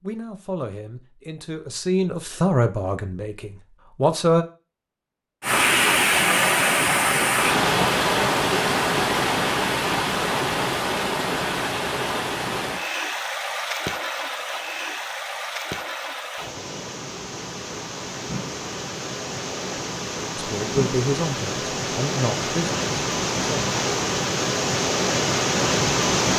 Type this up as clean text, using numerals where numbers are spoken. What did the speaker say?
We now follow him into a scene of thorough bargain making. What, sir? Spirit will be his object, and not his object.